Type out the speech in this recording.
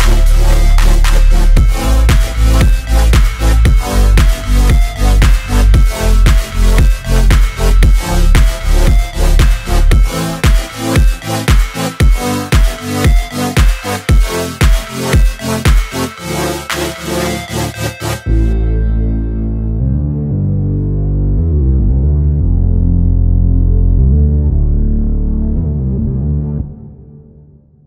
(no speech)